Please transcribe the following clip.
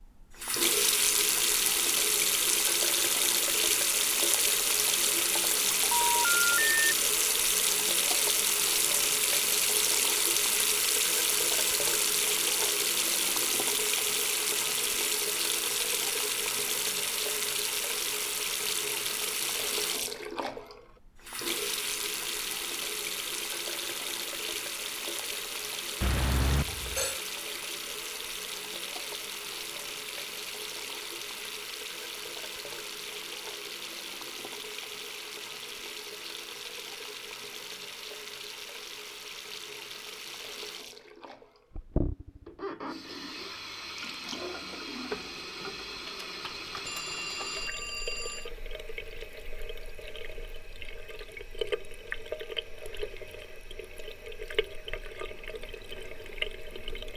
(no speech)